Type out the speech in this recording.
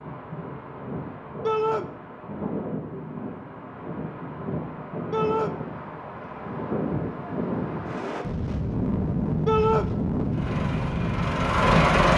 (no speech)